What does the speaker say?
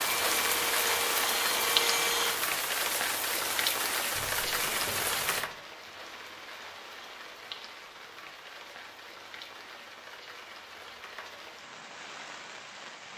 (no speech)